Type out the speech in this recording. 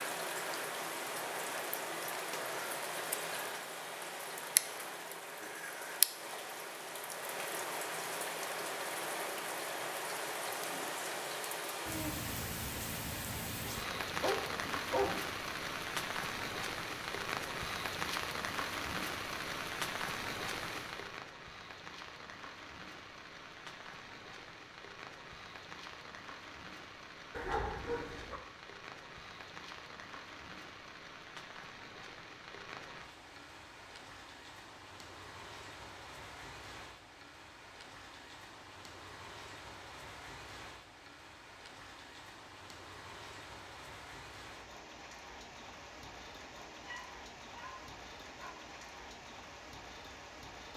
(no speech)